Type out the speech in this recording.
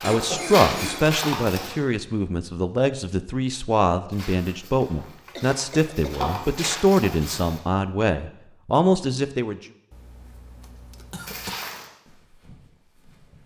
I was struck especially by the curious movements of the legs of the three swathed and bandaged boatmen. Not stiff they were, but distorted in some odd way, almost as if they were...